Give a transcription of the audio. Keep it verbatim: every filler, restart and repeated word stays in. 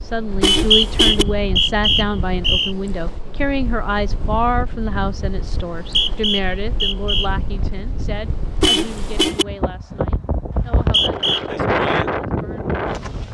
Suddenly, Julie turned away and sat down by an open window, carrying her eyes far from the house and its stores. Mister Meredith and Lord Lackington said, as we were getting away last night, "Oh, how that